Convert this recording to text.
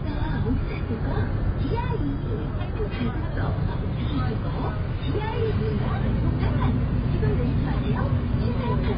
(no speech)